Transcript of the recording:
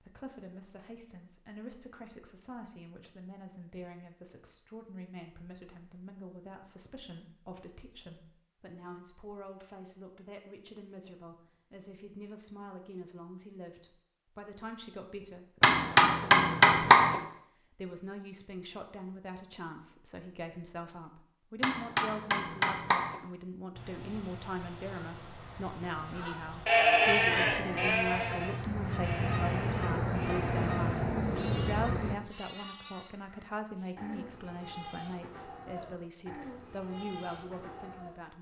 the clifford and Mr. Hastings, an aristocratic society in which the manners and bearing of this extraordinary man permitted him to mingle without suspicion of detection. But now his poor old face looked that wretched and miserable, as if he'd never smile again as long as he lived. By the time she got better, there was no use being shot down without a chance, so he gave himself up. We didn't want the old man to love us, and we didn't want to do any more time in Berrima. Not now, anyhow. The young rascal looked in my face and held his brass and blessed our luck. He roused me up about 1 o'clock, and I could hardly make any explanation to my mates, as Billy said, though I knew well he wasn't thinking about